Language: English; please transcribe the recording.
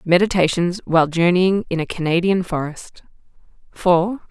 Meditations while journeying in a Canadian forest. 4.